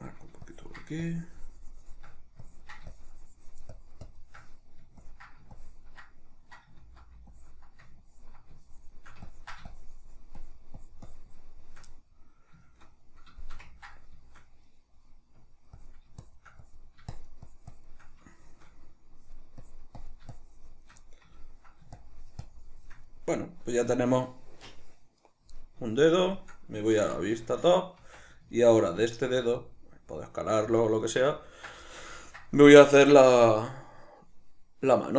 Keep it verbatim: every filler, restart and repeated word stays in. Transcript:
Arranco un poquito por aquí. Bueno, pues ya tenemos un dedo, me voy a la vista top y ahora de este dedo, puedo escalarlo o lo que sea, me voy a hacer la, la mano.